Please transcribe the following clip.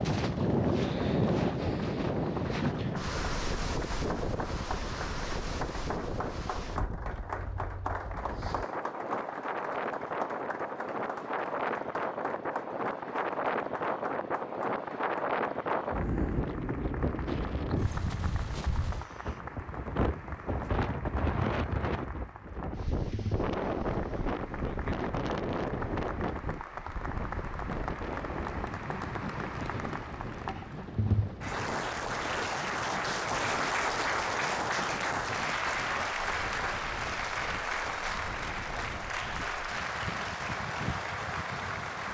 (no speech)